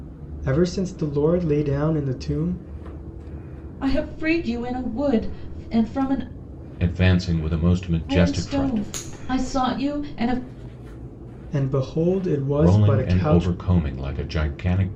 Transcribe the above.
Ever since the Lord lay down in the tomb? I have freed you in a wood, and from an... Advancing with a most majestic front. I sought you, and behold, it was rolling but a couch... and overcombing like a gigantic